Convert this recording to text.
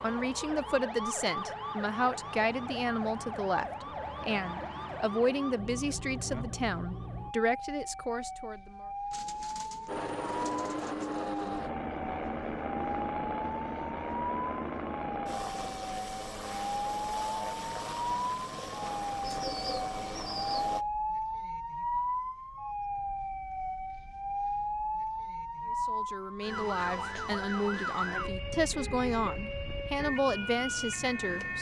On reaching the foot of the descent, Mahout guided the animal to the left, and, avoiding the busy streets of the town, directed its course toward the soldier remained alive and unwounded on the field. The test was going on. Hannibal advanced his center